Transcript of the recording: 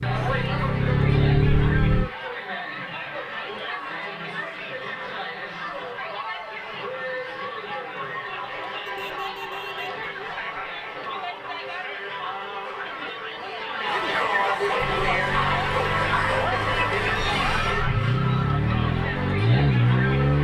(no speech)